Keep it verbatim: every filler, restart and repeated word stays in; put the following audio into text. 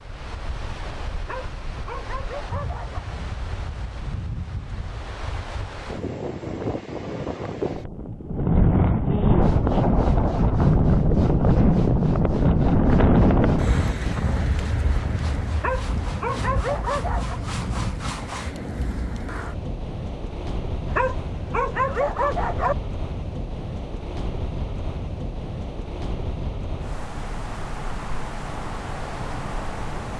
(no speech)